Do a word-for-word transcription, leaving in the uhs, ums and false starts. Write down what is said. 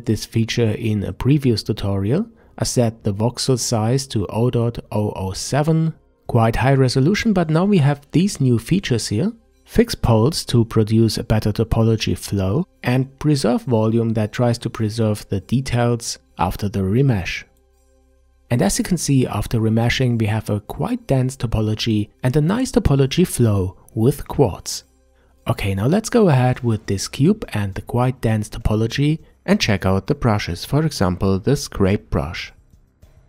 this feature in a previous tutorial. I set the voxel size to zero point zero zero seven, quite high resolution, but now we have these new features here. Fix poles to produce a better topology flow, and preserve volume that tries to preserve the details after the remesh. And as you can see, after remeshing we have a quite dense topology and a nice topology flow with quartz. Okay, now let's go ahead with this cube and the quite dense topology and check out the brushes, for example the scrape brush.